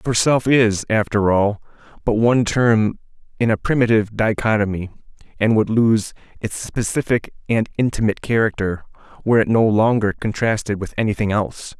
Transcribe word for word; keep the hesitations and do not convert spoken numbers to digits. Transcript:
For self is, after all, but one term in a primitive dichotomy, and would lose its specific and intimate character were it no longer contrasted with anything else.